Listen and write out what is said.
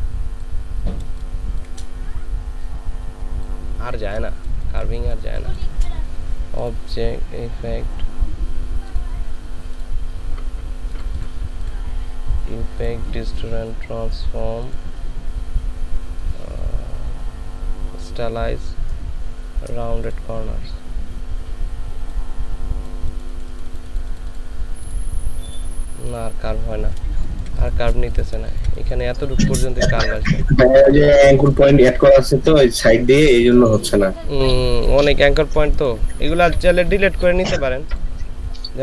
আর যায় না, কার্ভিং আর যায় না। Object effect, effect distance transform, stylise, rounded corners. না আর কার্ভ হয় না, আর কার্ভ নিতেছে না। এখানে এতটুকু পর্যন্ত কার্ভ আসবে। যে অ্যাঙ্কর পয়েন্ট অ্যাড করা আছে তো এই সাইড দিয়ে, এইজন্য হচ্ছে না। অনেক অ্যাঙ্কর পয়েন্ট তো, এগুলো চাইলে ডিলিট করে নিতে পারেন।